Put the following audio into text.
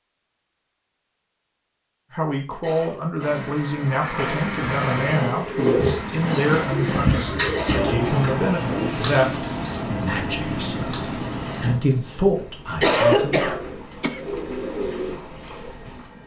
how he crawled under that blazing naphtha tank and got a man out who was in there unconscious, gave him the benefit of that magic, sir, and in thought I had him.